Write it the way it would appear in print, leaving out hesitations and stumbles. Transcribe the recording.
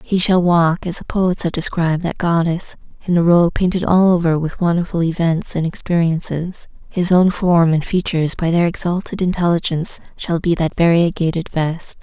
He shall walk, as the poets have described that goddess, in a robe painted all over with wonderful events and experiences. His own form and features by their exalted intelligence shall be that variegated vest.